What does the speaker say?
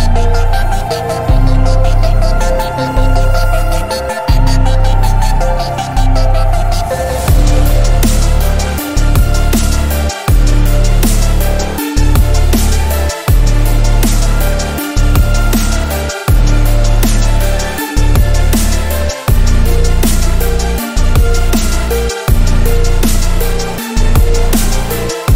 (no speech)